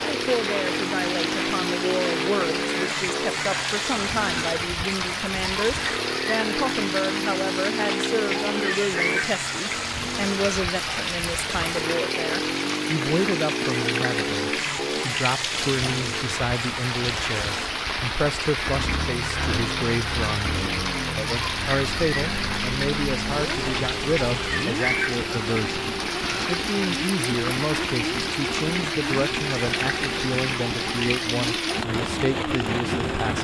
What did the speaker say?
The forbear to dilate upon the war of words, which was kept up for some time by these windy commanders. Van Poffenburgh, however, had served under William the Testy, and was a veteran in this kind of warfare. He waded up from the navigator, dropped to her knees beside the invalid chair, and pressed her flushed face to his grave drawing that are as fatal, and maybe as hard to be got rid of, as actual perversion. It being easier in most cases to change the direction of an active feeling than to create one in a state previously passed.